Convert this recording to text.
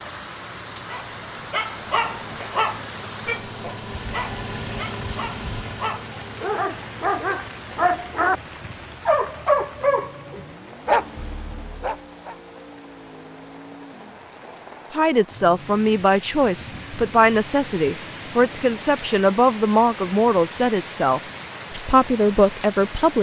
Hide itself from me by choice, but by necessity, for its conception above the mock of mortals set itself. Popular book ever published.